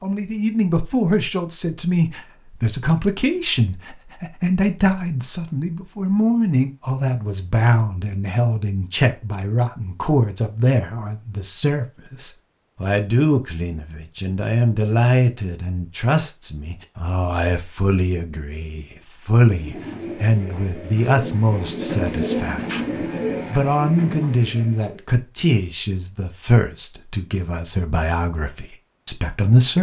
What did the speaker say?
Only the evening before, Schultz said to me, "There's a complication," and I died suddenly before morning. All that was bound and held in check by rotten cords up there on the surface. "I do, Klinevitch, and I am delighted, and trust me, I fully agree, and with the utmost satisfaction, but on condition that Catiche is the first to give us her biography. Respect on the surface.